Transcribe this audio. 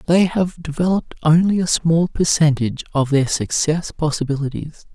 they have developed only a small percentage of their success possibilities.